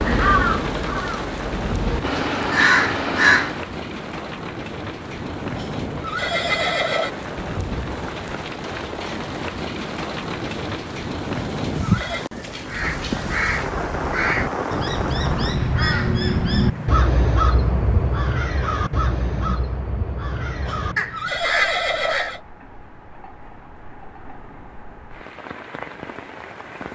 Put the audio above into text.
(no speech)